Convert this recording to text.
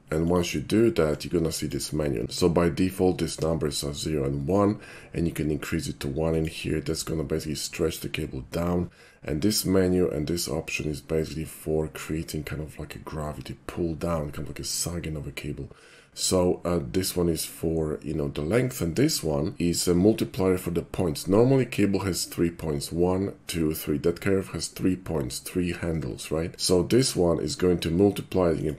And once you do that, you're gonna see this menu. So by default, these numbers are 0 and 1, and you can increase it to 1 in here. That's gonna basically stretch the cable down. And this menu and this option is basically for creating kind of like a gravity pull down, kind of like a sagging of a cable. So this one is for, you know, the length, and this one is a multiplier for the points. Normally cable has 3 points, 1, 2, 3. That curve has 3 points, 3 handles, right? So this one is going to multiply, you can